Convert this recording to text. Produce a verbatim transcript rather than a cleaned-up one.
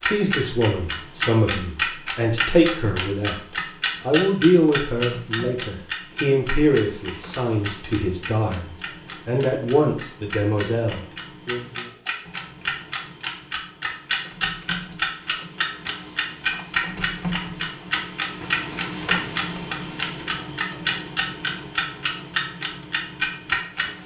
Seize this woman, some of you, and take her without. I will deal with her later. He imperiously signed to his guards, and at once the demoiselle was...